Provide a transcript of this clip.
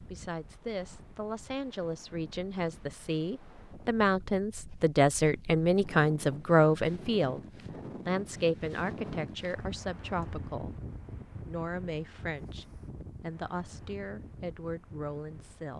Besides this, the Los Angeles region has the sea, the mountains, the desert, and many kinds of grove and field. Landscape and architecture are subtropical. Nora May French and the austere Edward Rowland Sill.